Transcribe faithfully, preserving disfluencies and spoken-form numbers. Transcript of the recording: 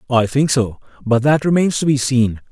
I think so, but that remains to be seen.